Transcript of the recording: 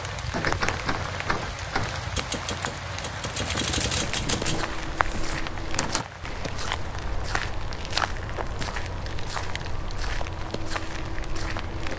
(no speech)